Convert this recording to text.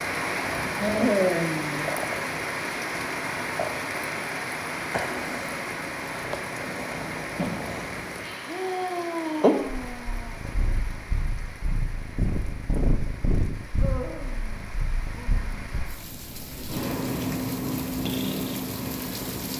(no speech)